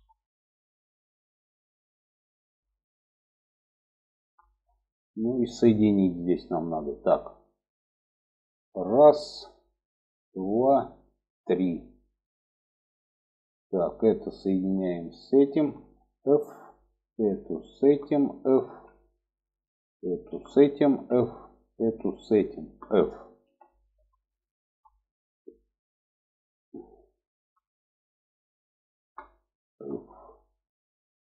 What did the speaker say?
Ну и соединить здесь нам надо. Так. 1, 2, 3. Так, это соединяем с этим. F. Эту с этим. F. Эту с этим. F. Эту с этим. F.